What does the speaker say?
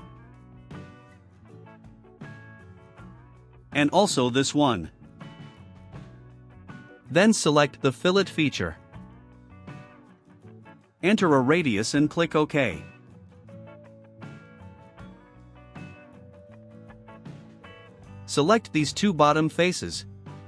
And also this one. Then select the fillet feature. Enter a radius and click OK. Select these two bottom faces.